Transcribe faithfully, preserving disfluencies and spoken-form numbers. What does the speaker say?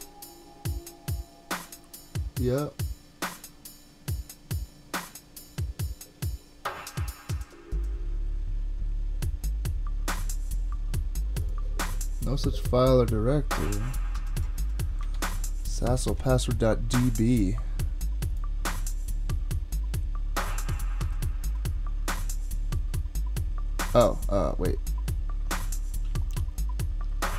Yep. No such file or directory. Sassel password.db. Oh, uh, wait.